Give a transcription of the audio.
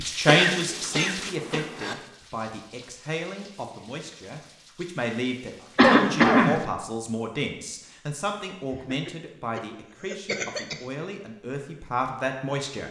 Changes seem to be affected by the exhaling of the moisture, which may leave the tube corpuscles more dense, and something augmented by the accretion of the oily and earthy part of that moisture.